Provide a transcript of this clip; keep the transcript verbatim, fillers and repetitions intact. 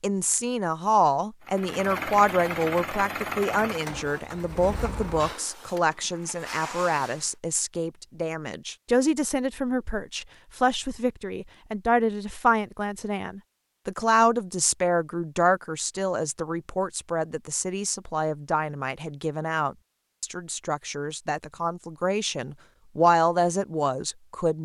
Encina Hall and the Inner Quadrangle were practically uninjured, and the bulk of the books, collections, and apparatus escaped damage. Josie descended from her perch, flushed with victory, and darted a defiant glance at Anne. The cloud of despair grew darker still as the report spread that the city's supply of dynamite had given out. Structures that the conflagration, wild as it was, could